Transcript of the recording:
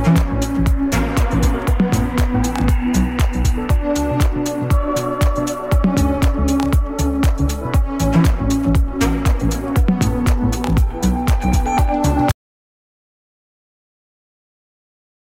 (no speech)